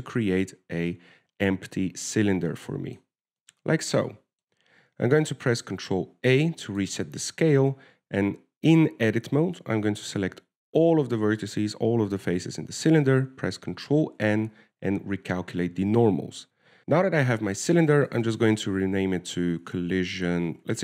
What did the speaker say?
create an empty cylinder for me, like so. I'm going to press Ctrl-A to reset the scale, and in edit mode, I'm going to select all of the vertices, all of the faces in the cylinder, press Ctrl-N and recalculate the normals. Now that I have my cylinder, I'm just going to rename it to collision, let's say